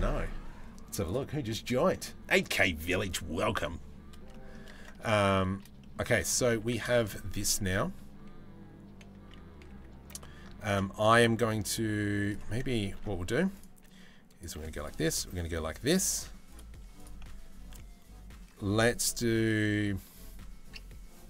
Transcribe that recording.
No. Let's have a look. Who just joined? 8K Village, welcome. Okay, so we have this now. I am going to, maybe what we'll do is we're going to go like this. We're going to go like this. Let's do,